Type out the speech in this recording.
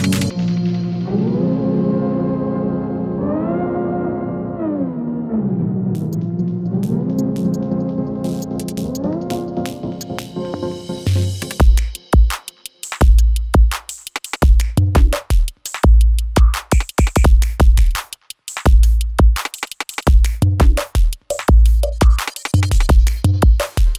(no speech)